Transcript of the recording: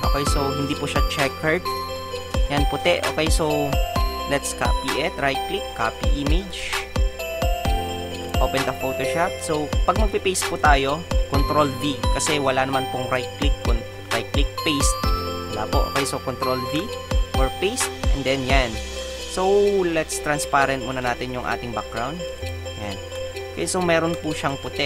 Okay, so hindi po siya checkered. Yan, puti. Okay, so let's copy it. Right click, copy image. Open the Photoshop. So pag magpe-paste po tayo, Control V kasi wala naman pong right click, paste. Wala po. Okay, so Control V for paste and then yan. So let's transparent muna natin yung ating background. Yan. Okay, so meron po siyang puti.